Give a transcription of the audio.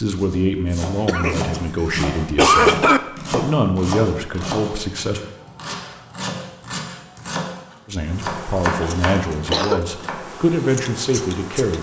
This is where the 8-man alone made his negotiating deal, but none where the others could hope successful. And, powerful and agile as he was, couldn't venture safely to carry